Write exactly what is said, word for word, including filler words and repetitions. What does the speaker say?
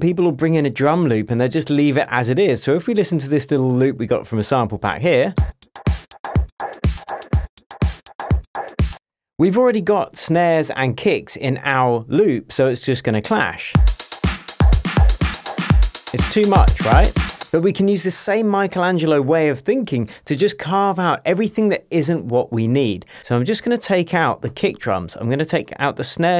people will bring in a drum loop and they'll just leave it as it is. So if we listen to this little loop we got from a sample pack here, we've already got snares and kicks in our loop, so it's just going to clash. It's too much, right? But we can use the same Michelangelo way of thinking to just carve out everything that isn't what we need. So I'm just going to take out the kick drums. I'm going to take out the snare